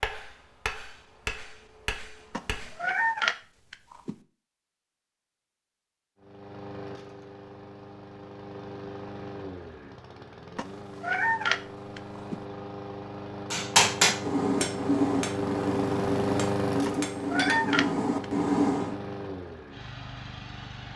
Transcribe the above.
(no speech)